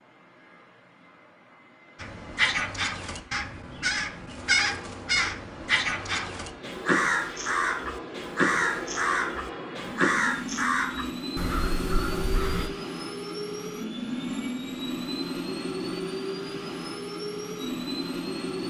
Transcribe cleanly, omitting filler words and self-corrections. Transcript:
(no speech)